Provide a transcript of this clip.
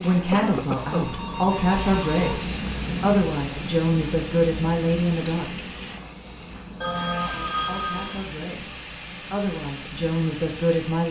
When candles are out, all cats are grey. Otherwise, Joan is as good as my lady in the dark. All cats are grey. Otherwise, Joan is as good as my